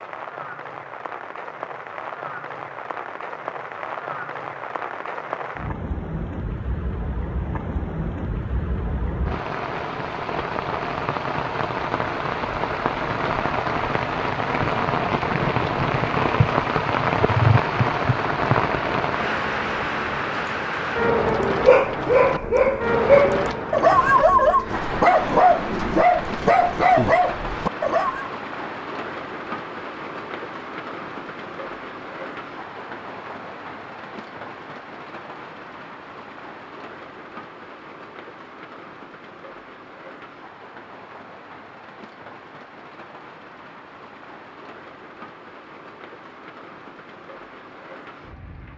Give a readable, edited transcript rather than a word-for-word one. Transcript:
(no speech)